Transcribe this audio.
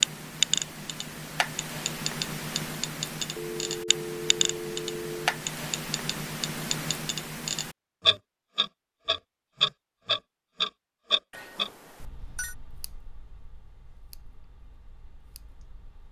(no speech)